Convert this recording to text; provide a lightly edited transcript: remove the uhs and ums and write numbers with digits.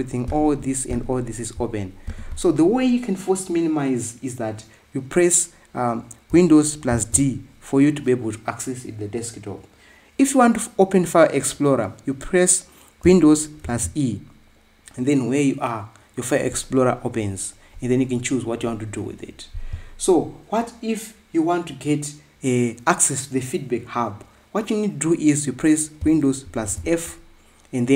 everything, all this and all this is open. So the way you can force minimize is that you press Windows plus D for you to be able to access it, the desktop. If you want to open File Explorer, you press Windows plus E, and then where you are, your File Explorer opens, and then you can choose what you want to do with it. So what if you want to get access to the feedback hub? What you need to do is you press Windows plus F, and then